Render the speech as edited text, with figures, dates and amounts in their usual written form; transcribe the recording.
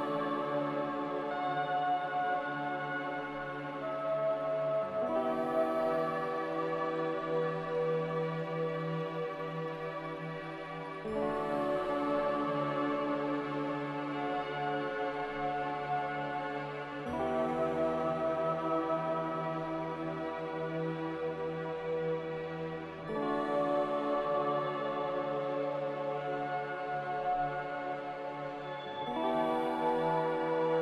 (no speech)